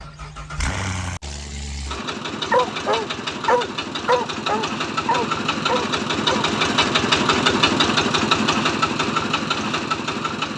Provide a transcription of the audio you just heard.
(no speech)